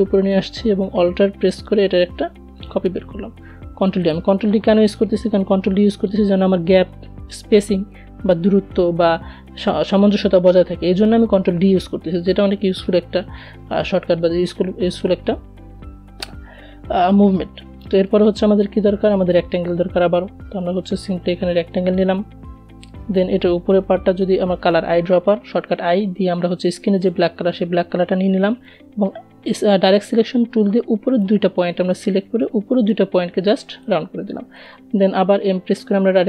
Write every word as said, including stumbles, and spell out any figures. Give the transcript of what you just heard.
উপরে নিয়ে আসছি এবং অল্টার প্রেস করে এটার একটা কপি বের করলাম। কন্ট্রোল ডি, আমি কন্ট্রোল ডি কেন ইউজ করতেছি, কারণ কন্ট্রোল ডি ইউজ করতেছি যেন আমার গ্যাপ, স্পেসিং বা দূরত্ব বা সামঞ্জস্যতা বজায় থাকে, এই জন্য আমি কন্ট্রোল ডি ইউজ করতেছি, যেটা অনেক ইউজফুল একটা শর্টকাট বা ইউজফুল ইউজফুল একটা মুভমেন্ট। তো এরপরে হচ্ছে আমাদের কি দরকার, আমাদের রেক্ট্যাঙ্গেল দরকার আবারও। তো আমরা হচ্ছে সিম্পলি এখানে রেক্ট্যাঙ্গেল নিলাম, দেন এটার উপরে পার্টটা যদি আমার colour I dropper shortcut I দিয়ে আমরা হচ্ছে স্ক্রিনে যে ব্ল্যাক কালার সেই ব্ল্যাক কালারটা নিয়ে নিলাম এবং ডাইরেক্ট সিলেকশন টুল দিয়ে উপরের দুইটা পয়েন্ট আমরা সিলেক্ট করে উপরের দুইটা পয়েন্টকে জাস্ট রাউন্ড করে দিলাম। দেন আবার এম প্রেস করে আমরা